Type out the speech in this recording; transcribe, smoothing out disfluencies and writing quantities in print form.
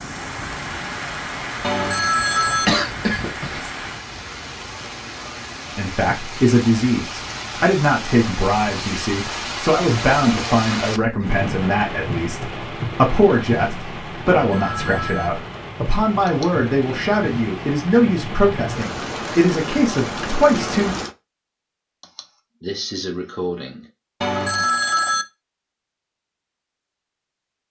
in fact, is a disease. I did not take bribes, you see, so I was bound to find a recompense in that at least. A poor jest, but I will not scratch it out. Upon my word, they will shout at you. It is no use protesting. It is a case of twice too... This is a recording.